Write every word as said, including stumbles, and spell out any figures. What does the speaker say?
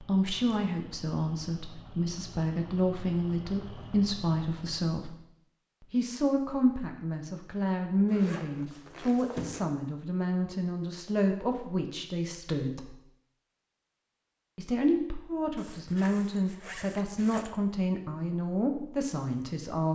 "I'm sure I hope so," answered Mrs. Baggert, laughing a little in spite of herself. He saw a compact mass of cloud moving toward the summit of the mountain on the slope of which they stood. "Is there any part of this mountain that does not contain iron ore?" the scientist asked.